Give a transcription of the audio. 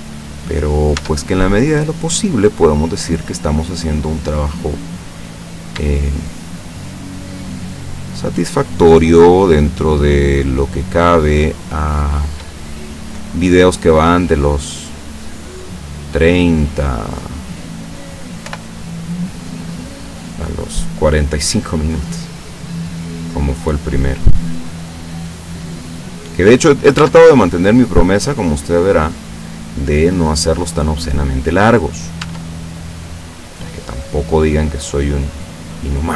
pero pues que en la medida de lo posible podemos decir que estamos haciendo un trabajo satisfactorio dentro de lo que cabe, a videos que van de los 30 a los 45 minutos, como fue el primero, que de hecho he tratado de mantener mi promesa, como usted verá, de no hacerlos tan obscenamente largos, que tampoco digan que soy un inhumano.